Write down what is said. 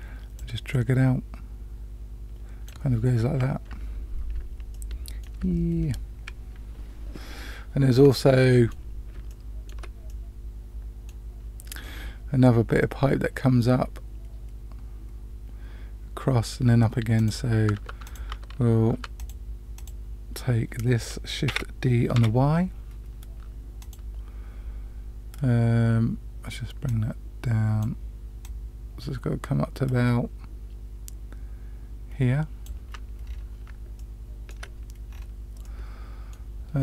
Just drag it out. Kind of goes like that. Yeah. And there's also another bit of pipe that comes up, across and then up again, so we'll take this, Shift D on the Y. Let's just bring that down. So it's got to come up to about here.